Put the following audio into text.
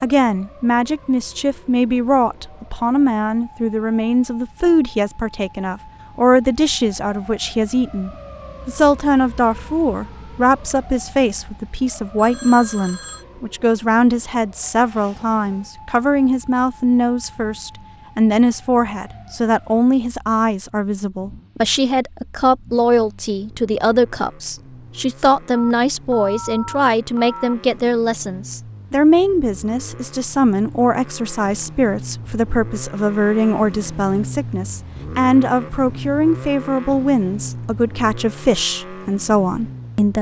Again, magic mischief may be wrought upon a man through the remains of the food he has partaken of, or the dishes out of which he has eaten. The Sultan of Darfur wraps up his face with a piece of white muslin, which goes round his head several times, covering his mouth and nose first, and then his forehead, so that only his eyes are visible. But she had a cup loyalty to the other cups. She thought them nice boys and tried to make them get their lessons. Their main business is to summon or exorcise spirits for the purpose of averting or dispelling sickness, and of procuring favorable winds, a good catch of fish, and so on. In the